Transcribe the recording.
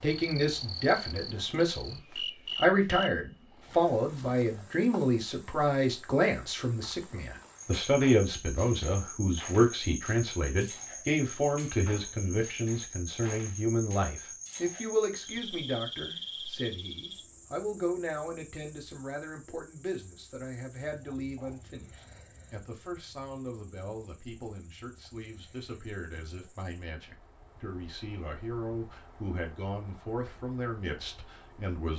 Taking this definite dismissal, I retired, followed by a dreamily surprised glance from the sick man. The study of Spinoza, whose works he translated, gave form to his convictions concerning human life. "If you will excuse me, doctor," said he, "I will go now and attend to some rather important business that I have had to leave unfinished." At the first sound of the bell, the people in shirt sleeves disappeared as if by magic, to receive a hero who had gone forth from their midst and was